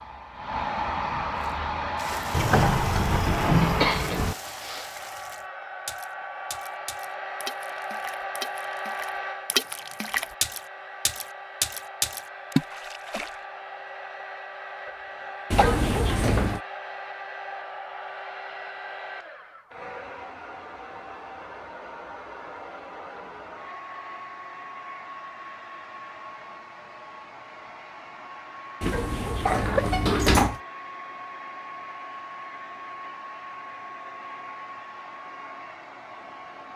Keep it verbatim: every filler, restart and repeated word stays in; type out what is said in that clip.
(no speech)